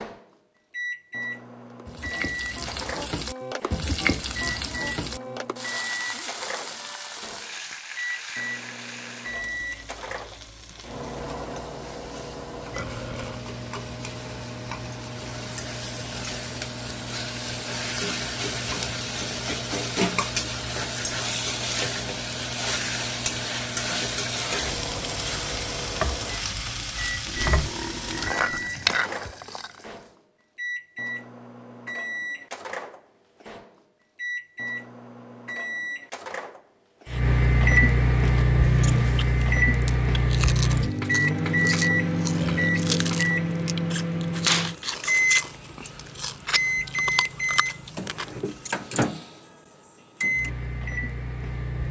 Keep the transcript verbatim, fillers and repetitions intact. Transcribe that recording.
(no speech)